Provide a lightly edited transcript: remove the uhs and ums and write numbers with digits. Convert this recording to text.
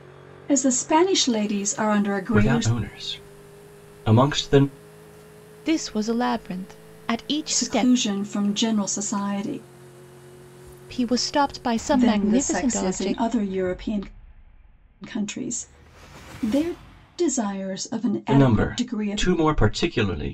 As the Spanish ladies are under a greater... Without owners. Amongst them... This was a labyrinth. At each seclusion from general society. He was stopped by some magnificent object. In other European countries, their desires of an adequate degree of... Two more particularly